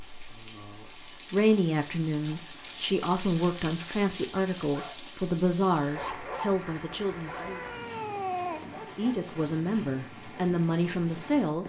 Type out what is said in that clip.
Rainy afternoons, she often worked on fancy articles for the bazaars held by the Children's League. Edith was a member, and the money from the sales